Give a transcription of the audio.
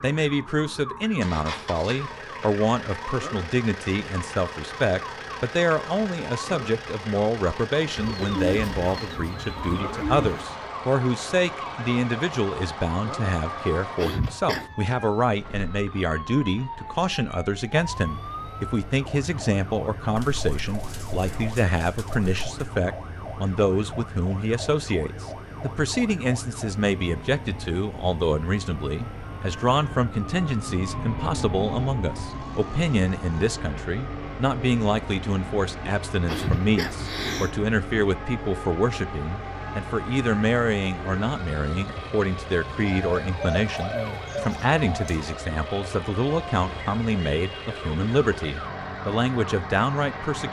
They may be proofs of any amount of folly or want of personal dignity and self-respect, but they are only a subject of moral reprobation when they involve a breach of duty to others, for whose sake the individual is bound to have care for himself. We have a right, and it may be our duty, to caution others against him, if we think his example or conversation likely to have a pernicious effect on those with whom he associates. The preceding instances may be objected to, although unreasonably, as drawn from contingencies impossible among us. Opinion in this country, not being likely to enforce abstinence from meats, or to interfere with people for worshiping, and for either marrying or not marrying according to their creed or inclination, from adding to these examples of the little account commonly made of human liberty, the language of downright persecution